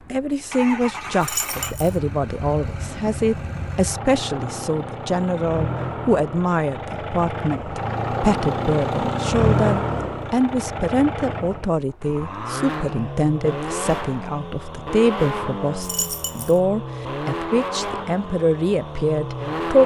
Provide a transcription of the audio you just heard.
Everything was just as everybody always has it, especially so the general, who admired the apartment, patted Bird on the shoulder, and with parental authority superintended the setting out of the table for Boston's door, at which the emperor reappeared,